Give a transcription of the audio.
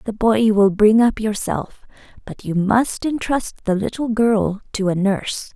The boy will bring up yourself, but you must entrust the little girl to a nurse.